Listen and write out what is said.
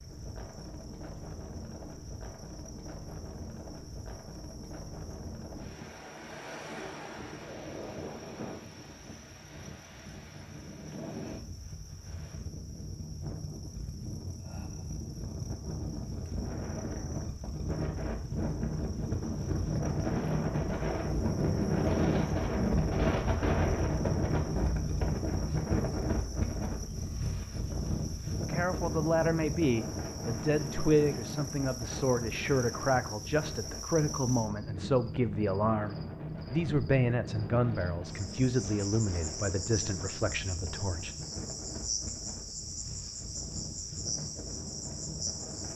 Careful the ladder may be, a dead twig or something of the sort is sure to crackle just at the critical moment and so give the alarm. These were bayonets and gun barrels confusedly illuminated by the distant reflection of the torch.